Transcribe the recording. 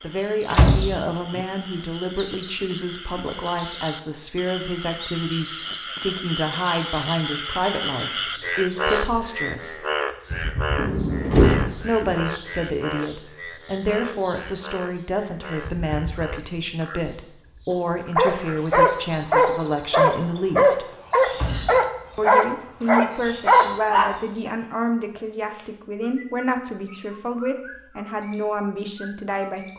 The very idea of a man who deliberately chooses public life as the sphere of his activities, seeking to hide behind his private life, is preposterous. Nobody, said the idiot, and therefore the story doesn't hurt the man's reputation a bit, or interfere with his chances of election in the least. Forgery? He knew perfectly well that the unarmed ecclesiastic within were not to be trifled with, and had no ambition to die by